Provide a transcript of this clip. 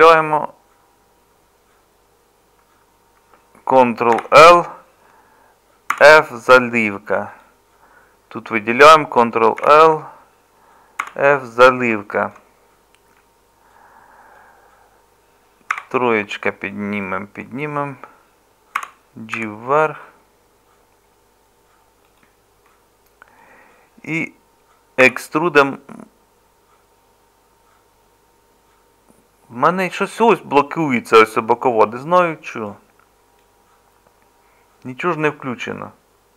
Вставляємо Ctrl-L, F, заливка. Тут виділяємо Ctrl-L, F, заливка. Троєчка піднімемо. G вверх. І екструдом. В мене щось ось блокується, ось бокова. Не знаю що. Нічого ж не включено.